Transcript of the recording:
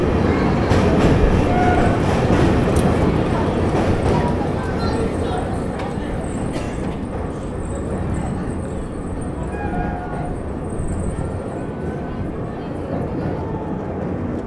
(no speech)